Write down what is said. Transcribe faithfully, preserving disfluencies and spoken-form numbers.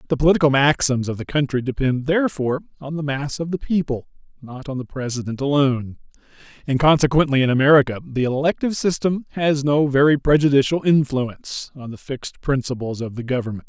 The political maxims of the country depend, therefore, on the mass of the people, not on the president alone. And consequently, in America, the elective system has no very prejudicial influence on the fixed principles of the government.